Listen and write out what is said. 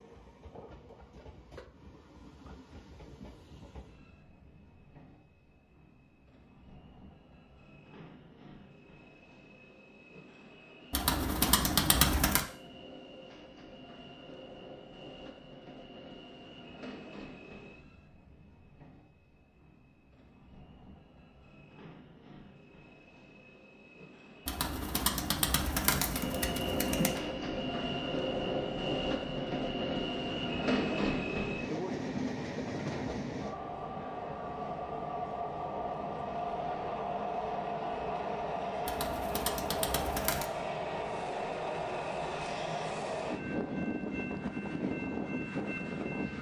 (no speech)